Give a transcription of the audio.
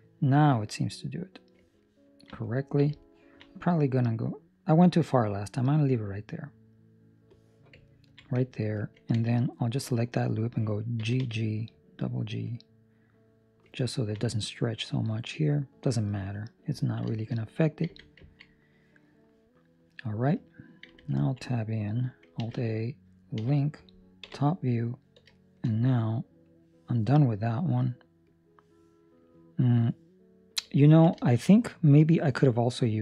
Now it seems to do it correctly. I'm probably gonna go, I went too far last time. I'm gonna leave it right there. Right there, and then I'll just select that loop and go GG, double G, just so that it doesn't stretch so much here. Doesn't matter, it's not really gonna affect it. All right, now I'll tab in, Alt-A, link, top view, and now I'm done with that one. You know, I think maybe I could have also used